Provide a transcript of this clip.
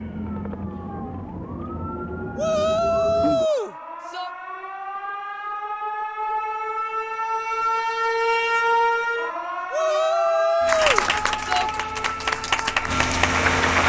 Woo! Woo!